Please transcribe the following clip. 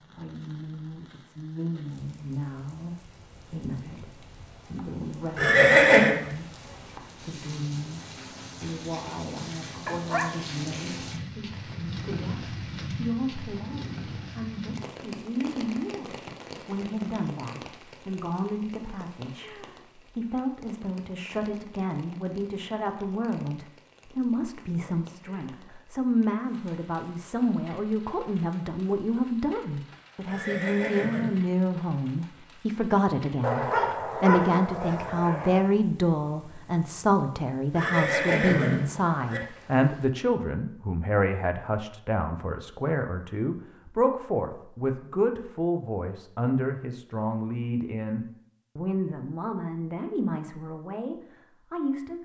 I know it's ringing now in my head. The rest the dream, why I have coiled this late. Yes, you're correct. I'm resting in the mirror. When he had done that and gone into the passage, he felt as though to shut it again would be to shut out the world. There must be some strength, some manhood about you somewhere, or you couldn't have done what you have done. But as he drew nearer and nearer home, he forgot it again, and began to think how very dull and solitary the house would be inside. And the children, whom Harry had hushed down for a square or two, broke forth with good full voice under his strong lead in "When the mamma and daddy mice were away, I used to